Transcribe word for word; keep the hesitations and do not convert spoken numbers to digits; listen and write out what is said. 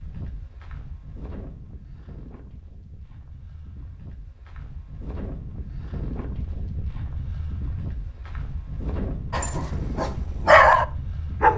(no speech)